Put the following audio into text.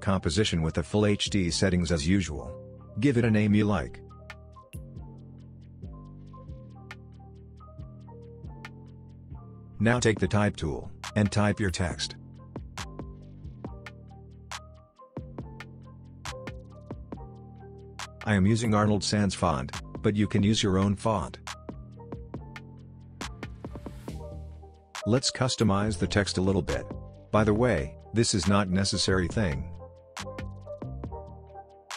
composition with the full HD settings as usual. Give it a name you like. Now take the type tool, and type your text. I am using Arnold Sans font, but you can use your own font. Let's customize the text a little bit. By the way, this is not necessary thing.